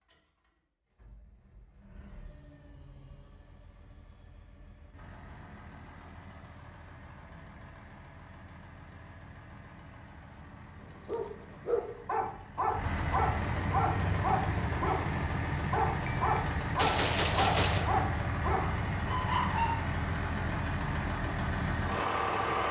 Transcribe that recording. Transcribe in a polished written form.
(no speech)